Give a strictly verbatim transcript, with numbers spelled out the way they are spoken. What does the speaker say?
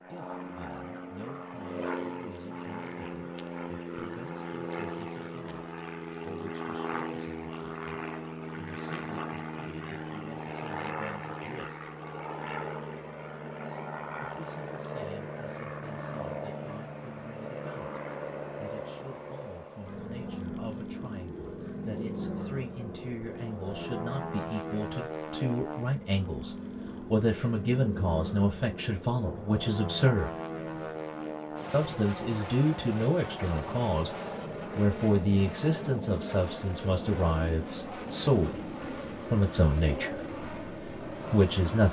If man no cause isn't connected, which prevents the existence of God, or which destroys his existence, then we certainly conclude that he necessarily does exist. But this is the same as if they said that God could really not, that it should follow from the nature of a triangle, that its three interior angles should not be equal to two right angles, or that from a given cause no effect should follow, which is absurd. Substance is due to no external cause, wherefore the existence of substance must arise solely from its own nature, which is nothing.